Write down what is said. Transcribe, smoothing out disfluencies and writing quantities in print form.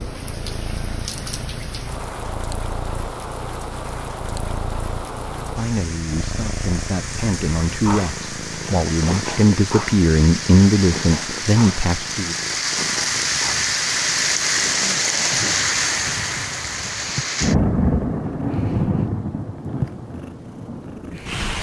Finally, we stopped and sat panting on 2 rocks, while we watched him disappearing in the distance. Then he passed through.